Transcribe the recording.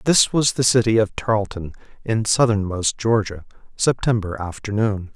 This was the city of Tarleton, in southernmost Georgia, September afternoon.